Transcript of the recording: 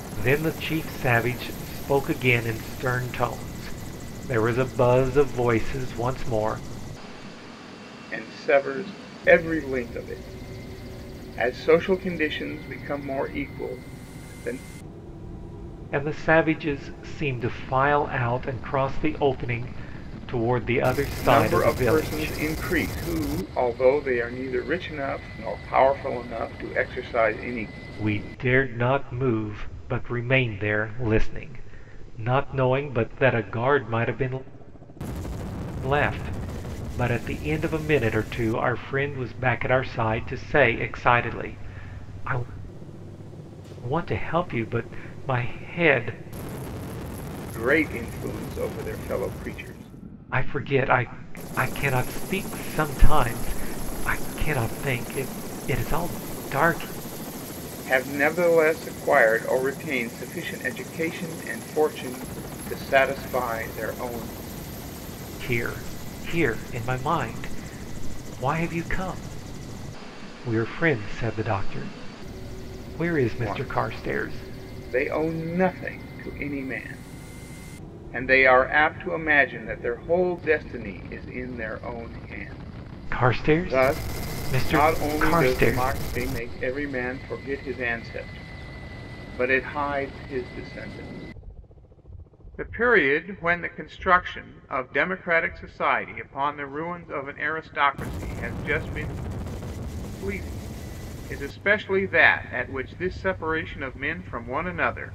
Then the chief savage spoke again in stern tones. There was a buzz of voices once more. And severs every link of it. As social conditions become more equal, then... And the savages seemed to file out and cross the opening toward the other side of the village. The number of persons increase who, although they are neither rich enough nor powerful enough to exercise any... We dared not move, but remained there listening, not knowing but that a guard might have been left. But at the end of a minute or two our friend was back at our side to say excitedly, "I want to help you, but my head..." Great influence over their fellow creatures. "I forget. I cannot speak sometimes. I cannot think. It is all dark." Have nevertheless acquired or retained sufficient education and fortune to satisfy their own. Here, in my mind. Why have you come?" "We are friends," said the doctor. "Where is Mr. Carstairs?" They owe nothing to any man, and they are apt to imagine that their whole destiny is in their own hands. "Carstairs?" Thus, Mr. not only Carstairs. Does democracy make every man forget his ancestors, but it hides his descendants. The period when the construction of democratic society upon the ruins of an aristocracy has just been completed is especially that at which this separation of men from one another